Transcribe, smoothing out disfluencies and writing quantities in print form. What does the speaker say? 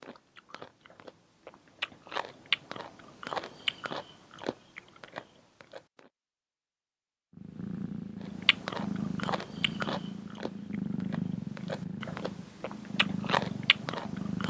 (no speech)